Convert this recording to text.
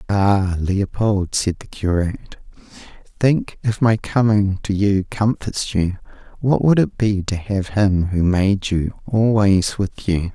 Ah, Leopold, said the curate, think if my coming to you comforts you, what would it be to have him who made you always with you?